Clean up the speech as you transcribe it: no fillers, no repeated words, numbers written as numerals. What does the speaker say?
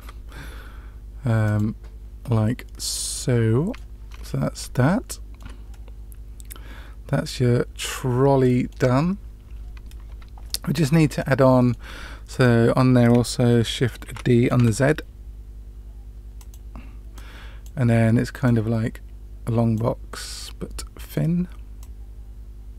like so. So that's that. That's your trolley done. We just need to add on, so on there also Shift D on the Z, and then it's kind of like a long box but thin.